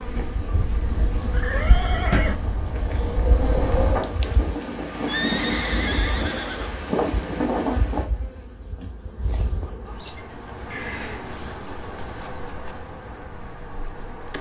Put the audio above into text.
(no speech)